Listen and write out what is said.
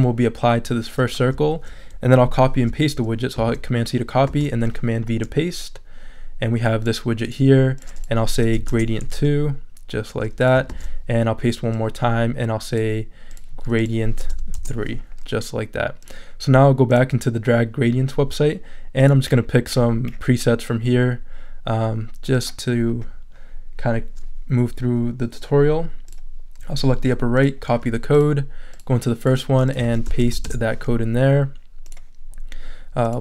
will be applied to this first circle, and then I'll copy and paste the widget. So I'll hit Command C to copy and then Command V to paste. And we have this widget here, and I'll say gradient 2, just like that. And I'll paste one more time and I'll say gradient 3, just like that. So now I'll go back into the Drag Gradients website, and I'm just going to pick some presets from here just to kind of move through the tutorial. I'll select the upper right, copy the code, go into the first one and paste that code in there.